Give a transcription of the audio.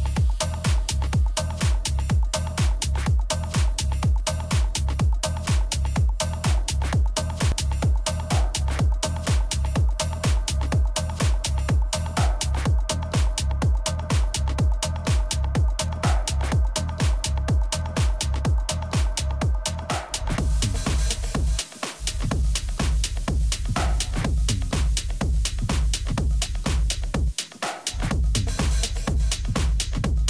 (no speech)